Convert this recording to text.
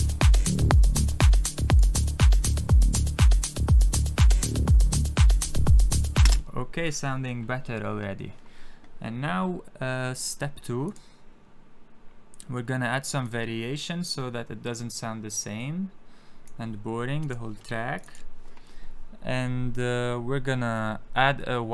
Okay, sounding better already. And now step 2, we're gonna add some variation so that it doesn't sound the same and boring the whole track. And we're gonna add a